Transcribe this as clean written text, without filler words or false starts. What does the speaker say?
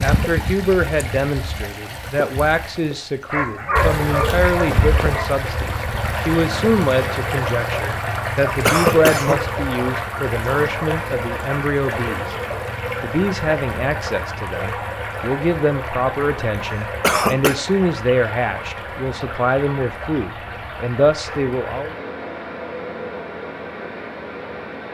After Huber had demonstrated that wax is secreted from an entirely different substance, he was soon led to conjecture that the bee bread must be used for the nourishment of the embryo bees. The bees having access to them will give them proper attention, and as soon as they are hatched, will supply them with food, and thus they will always